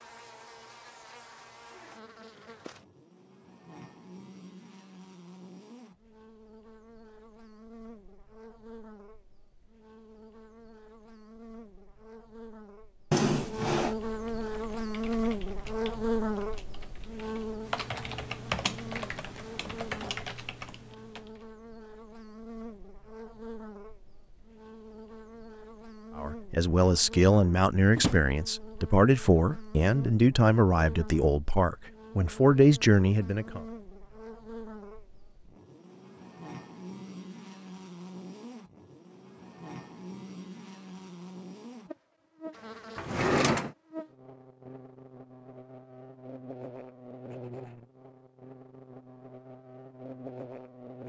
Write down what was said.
As well as skill and mountaineer experience, departed for, and in due time arrived at the old park, when 4 days' journey had been accomplished.